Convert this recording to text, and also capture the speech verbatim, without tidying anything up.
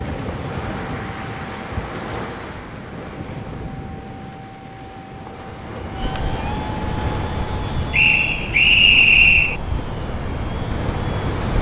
(no speech)